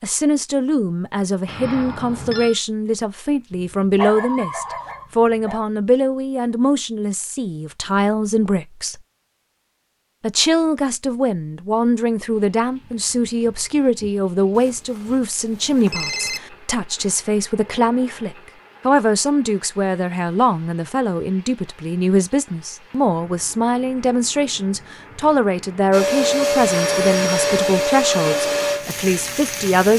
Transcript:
A sinister loom as of a hidden conflagration lit up faintly from below the mist, falling upon a billowy and motionless sea of tiles and bricks. A chill gust of wind, wandering through the damp and sooty obscurity over the waste of roofs and chimney-pots, touched his face with a clammy flick. However, some dukes wear their hair long, and the fellow indubitably knew his business. More, with smiling demonstrations, tolerated their occasional presence within hospitable thresholds. At least 50 others